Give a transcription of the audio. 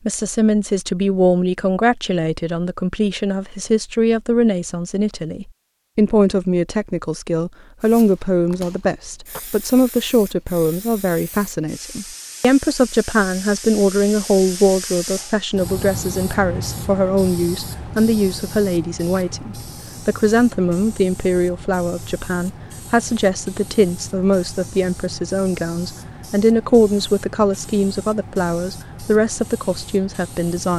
Mr. Symonds is to be warmly congratulated on the completion of his History of the Renaissance in Italy. In point of mere technical skill, her longer poems are the best, but some of the shorter poems are very fascinating. The Empress of Japan has been ordering a whole wardrobe of fashionable dresses in Paris for her own use and the use of her ladies-in-waiting. The chrysanthemum, the imperial flower of Japan, has suggested the tints of most of the Empress's own gowns, and in accordance with the colour schemes of other flowers, the rest of the costumes have been designed.